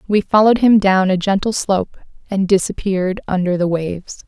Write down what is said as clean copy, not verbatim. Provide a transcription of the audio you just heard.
We followed him down a gentle slope and disappeared under the waves.